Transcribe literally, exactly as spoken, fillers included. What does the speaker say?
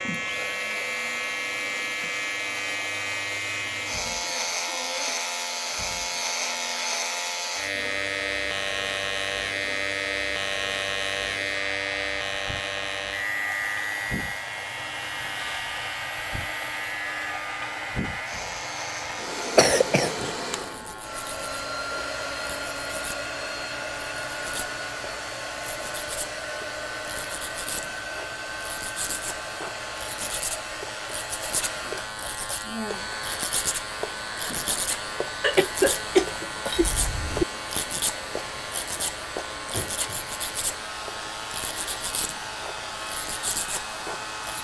(no speech)